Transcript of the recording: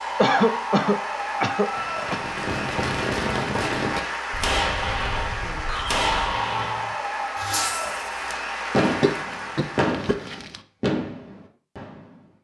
(no speech)